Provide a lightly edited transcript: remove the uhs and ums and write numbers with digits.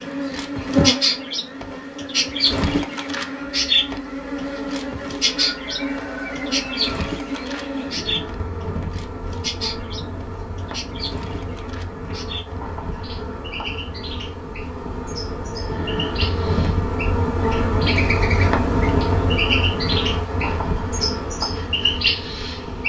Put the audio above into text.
(no speech)